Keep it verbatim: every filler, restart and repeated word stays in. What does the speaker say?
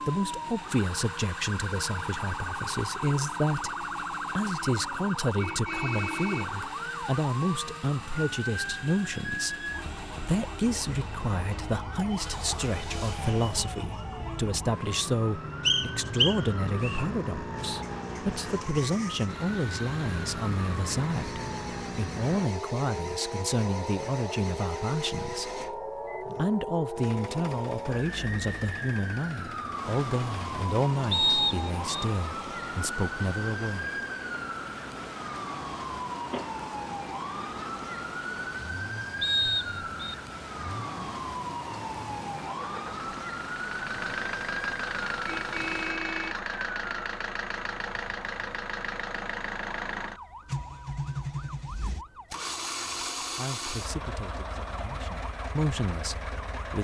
The most obvious objection to the selfish hypothesis is that, as it is contrary to common feeling and our most unprejudiced notions, there is required the highest stretch of philosophy to establish so extraordinary a paradox. But the presumption always lies on the other side. In all inquiries concerning the origin of our passions, and of the internal operations of the human mind, all day and all night he lay still, and spoke never a word. I precipitated the motionless,